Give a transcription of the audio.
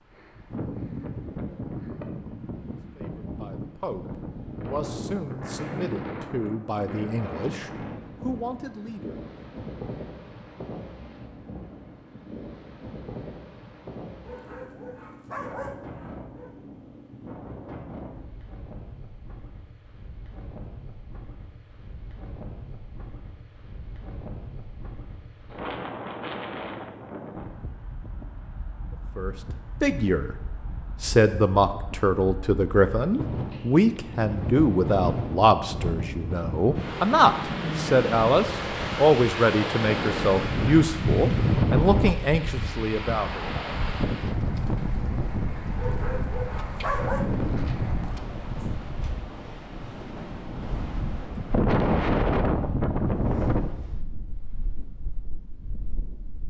favored by the Pope, was soon submitted to by the English, who wanted leaders. First figure, said the Mock Turtle to the Gryphon. We can do without lobsters, you know. I'm not, said Alice, always ready to make herself useful, and looking anxiously about her.